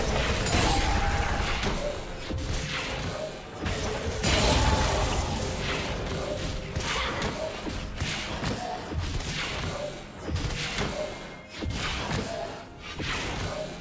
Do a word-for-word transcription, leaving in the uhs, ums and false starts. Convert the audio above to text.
(no speech)